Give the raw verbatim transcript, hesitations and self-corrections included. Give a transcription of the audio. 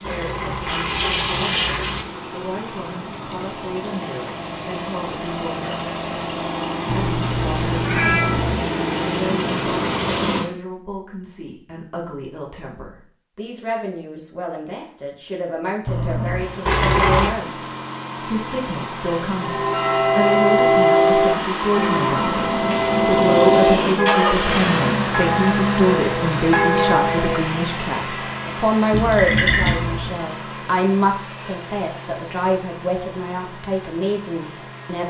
The white woman caught up the little mirror and held it before her. Miserable conceit and ugly ill temper. These revenues, well invested, should have amounted to a very considerable amount. His sickness still coming, and the notice now affects his boyfriend about it. The glow of the cigarette with the candle, faintly distorted when vaguely shot with a greenish cat. Upon my word, replied Michelle, I must confess that the drive has whetted my appetite amazingly. Never